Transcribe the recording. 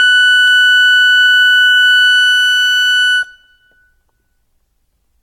(no speech)